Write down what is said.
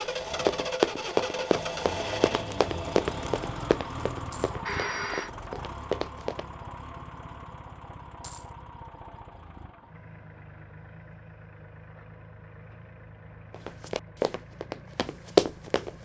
(no speech)